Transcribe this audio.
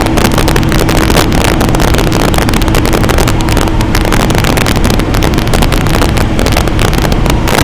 (no speech)